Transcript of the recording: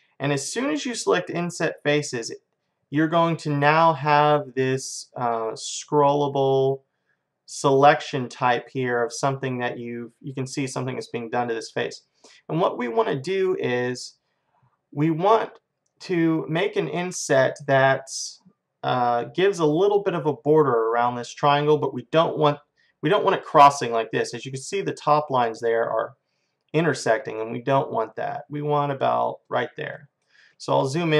And as soon as you select Inset Faces, you're going to now have this scrollable selection type here of something that you can see something that's being done to this face. And what we want to do is we want to make an inset that gives a little bit of a border around this triangle, but we don't want it crossing like this. As you can see, the top lines there are intersecting, and we don't want that. We want about right there. So I'll zoom in